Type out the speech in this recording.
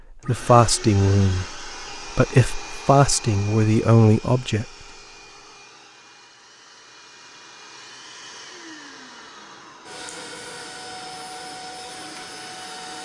the fasting room. But if fasting were the only object,